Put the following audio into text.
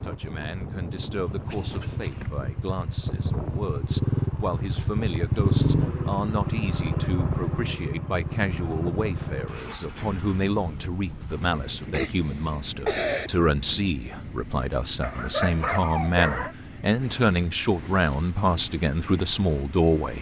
Such a man can disturb the course of fate by glances or words, while his familiar ghosts are not easy to propitiate by casual wayfarers upon whom they long to wreak the malice of their human master. "Terency," replied Arsène in the same calm manner, and turning short round, passed again through the small doorway.